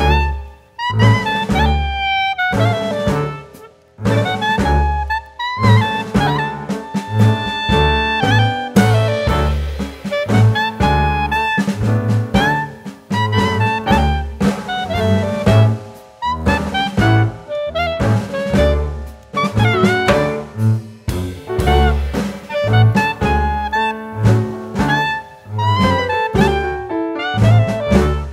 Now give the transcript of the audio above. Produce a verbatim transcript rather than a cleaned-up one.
(no speech)